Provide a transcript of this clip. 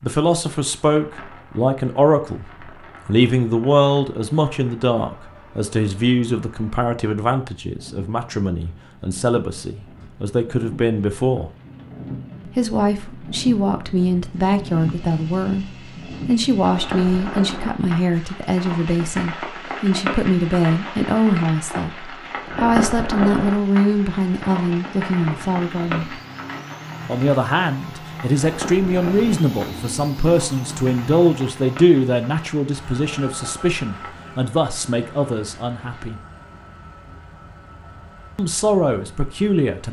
The philosopher spoke like an oracle, leaving the world as much in the dark as to his views of the comparative advantages of matrimony and celibacy as they could have been before. His wife, she walked me into the backyard without a word, and she washed me, and she cut my hair to the edge of the basin, and she put me to bed, and oh, how I slept. How I slept in that little room behind the oven looking on the flower garden. On the other hand, it is extremely unreasonable for some persons to indulge as they do their natural disposition of suspicion, and thus make others unhappy. Some sorrow is peculiar to